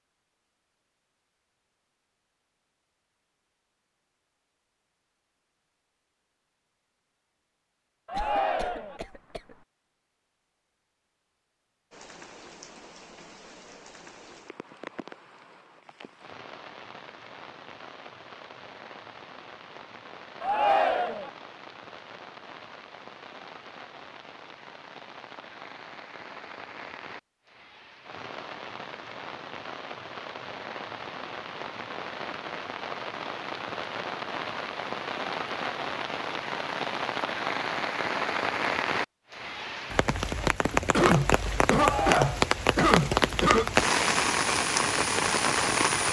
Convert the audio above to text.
(no speech)